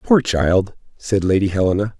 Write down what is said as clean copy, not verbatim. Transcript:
"Poor child," said Lady Helena.